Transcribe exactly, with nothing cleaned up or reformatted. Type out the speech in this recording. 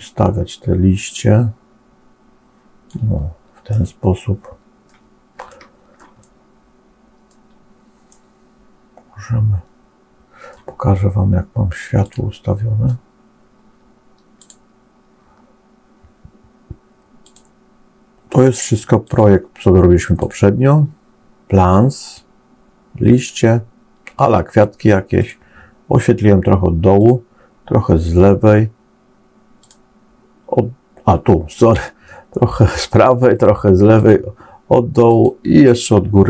stawiać te liście. No, w ten sposób możemy. Pokażę Wam, jak mam światło ustawione. To jest wszystko projekt, co robiliśmy poprzednio. Plans, liście, ala kwiatki jakieś. Oświetliłem trochę od dołu, trochę z lewej. Od, a tu, sorry. Trochę z prawej, trochę z lewej, od dołu i jeszcze od góry